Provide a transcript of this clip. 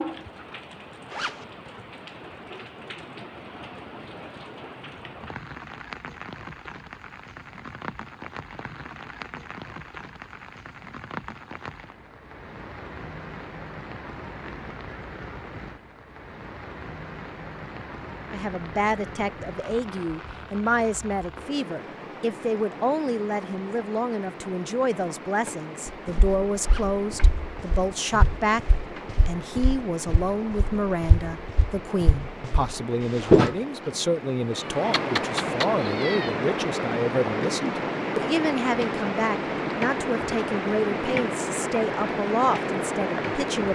I have a bad attack of ague and miasmatic fever. If they would only let him live long enough to enjoy those blessings. The door was closed, the bolts shot back, and he was alone with Miranda, the queen. Possibly in his writings, but certainly in his talk, which is far and away the richest I have ever listened to. But even having come back, not to have taken greater pains to stay up aloft instead of pitching